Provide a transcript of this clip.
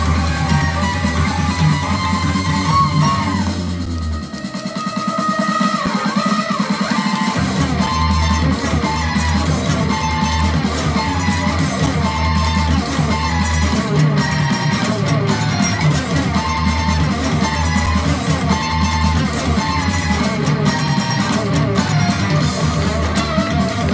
(no speech)